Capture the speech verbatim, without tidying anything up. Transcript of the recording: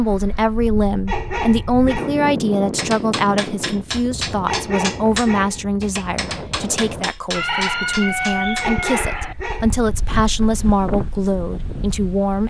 trembled in every limb, and the only clear idea that struggled out of his confused thoughts was an overmastering desire to take that cold face between his hands and kiss it until its passionless marble glowed into warm